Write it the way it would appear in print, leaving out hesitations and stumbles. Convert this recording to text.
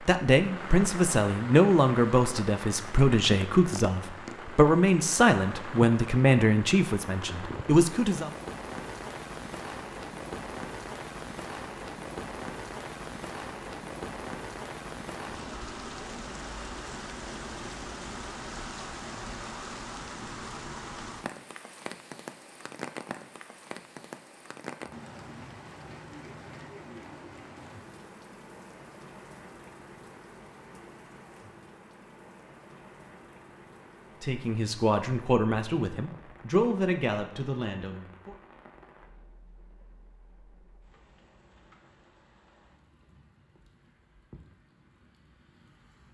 That day, Prince Vasily no longer boasted of his protege Kutuzov, but remained silent when the commander-in-chief was mentioned. It was Kutuzov. Taking his squadron quartermaster with him, drove at a gallop to the landowner.